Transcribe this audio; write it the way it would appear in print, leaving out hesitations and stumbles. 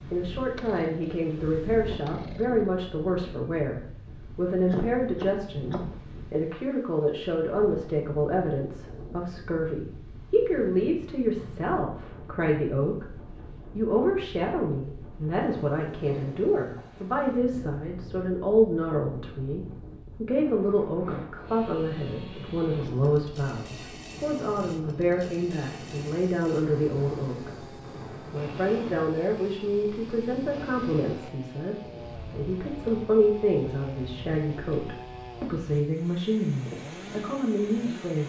In a short time he came to the repair shop, very much the worse for wear, with an impaired digestion and a cuticle that showed unmistakable evidence of scurvy. "Keep your leaves to yourself," cried the Oak. "You overshadow me, and that is what I can't endure." By his side stood an old gnarled tree, who gave the little Oak a clap on the head with one of his lowest boughs. Towards autumn the Bear came back and lay down under the old Oak. "My friends down there wish me to present their compliments," he said, and he picked some funny things out of his shaggy coat. "People say they're machines. I call them the new slaves